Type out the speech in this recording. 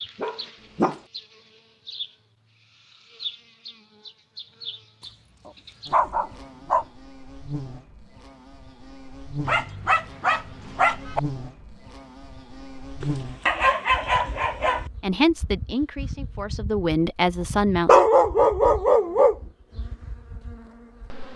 And hence the increasing force of the wind as the sun mounts.